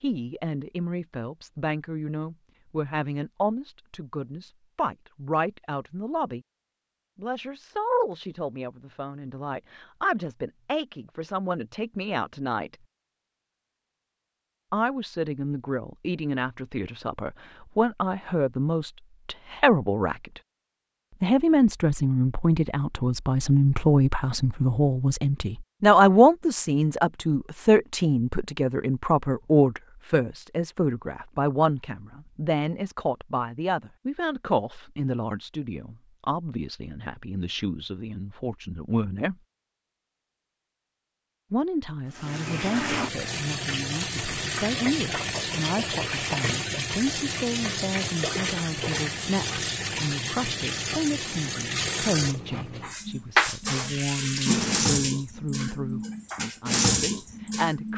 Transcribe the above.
He and Emory Phelps, the banker, you know, were having an honest-to-goodness fight right out in the lobby. "Bless your soul," she told me over the phone in delight, "I've just been aching for someone to take me out tonight." I was sitting in the grill eating an after-theater supper when I heard the most terrible racket. The heavy men's dressing room pointed out to us by some employee passing through the hall was empty. Now, I want the scenes up to 13 put together in proper order. First as photographed by one camera, then as caught by the other. We found Koff in the large studio, obviously unhappy in the shoes of the unfortunate Werner. One entire side of the bank office was quite near, and I caught the sound of Benson Stone's bag and the agile cable snapped, and we crushed it so much thinking. Tell me, Jane, she was such a warm, thrilling through and through. I nodded, and